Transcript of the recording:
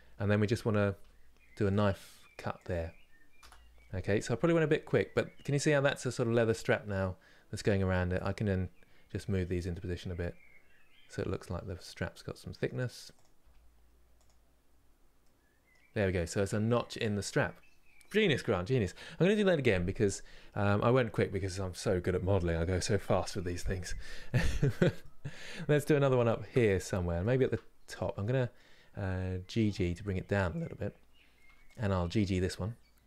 and then we just want to do a knife cut there. Okay, so I probably went a bit quick, but can you see how that's a sort of leather strap now that's going around it? I can then just move these into position a bit so it looks like the strap's got some thickness. There we go, so it's a notch in the strap. Genius, Grant, genius. I'm going to do that again because I went quick because I'm so good at modelling. I go so fast with these things. Let's do another one up here somewhere, maybe at the top. I'm going to GG to bring it down a little bit, and I'll GG this one.